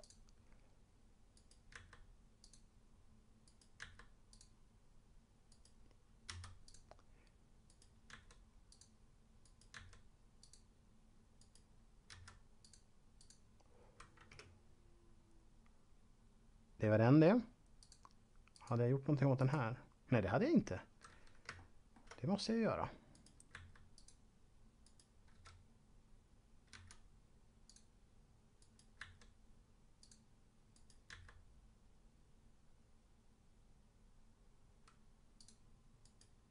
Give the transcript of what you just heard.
Det var den det. Hade jag gjort någonting åt den här? Nej, det hade jag inte. Det måste jag göra.